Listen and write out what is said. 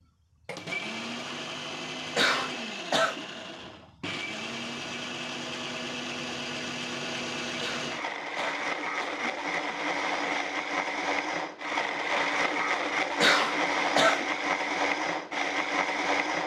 (no speech)